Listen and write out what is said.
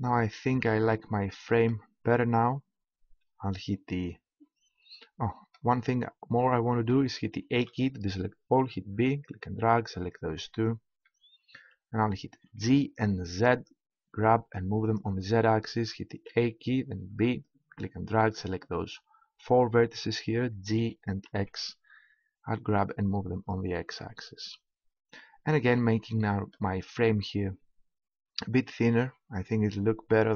Now I think I like my frame better now. I'll hit the... Oh, one thing more I want to do is hit the A key to deselect all, hit B, click and drag, select those two. And I'll hit G and Z, grab and move them on the Z axis, hit the A key, then B, click and drag, select those 4 vertices here, G and X. I'll grab and move them on the X axis. And again, making now my frame here a bit thinner. I think it'll look better